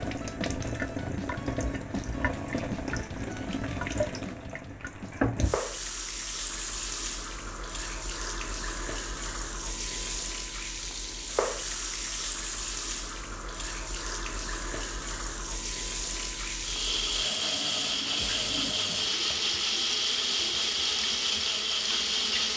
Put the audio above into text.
(no speech)